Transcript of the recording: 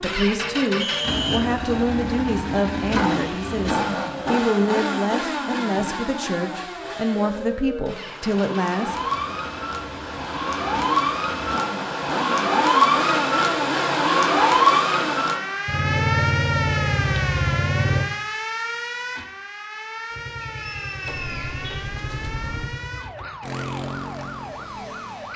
The priest, too, will have to learn the duties of an American citizen. He will live less and less for the church and more for the people, till at last